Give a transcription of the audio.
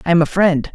I'm a friend.